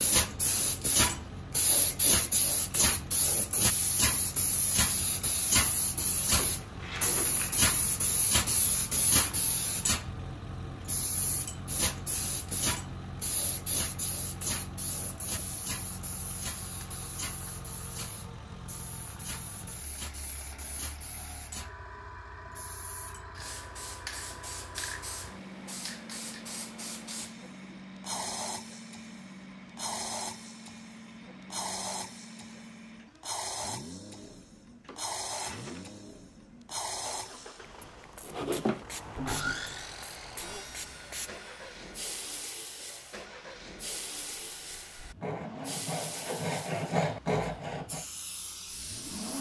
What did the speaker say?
(no speech)